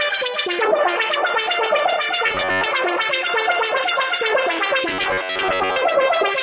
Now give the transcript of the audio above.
(no speech)